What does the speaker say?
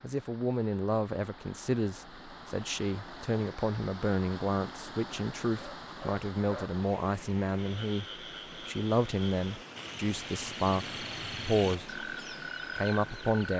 "As if a woman in love ever considers," said she, turning upon him a burning glance, which, in truth, might have melted a more icy man than he. She loved him then, produced this spark, paused, came up upon deck.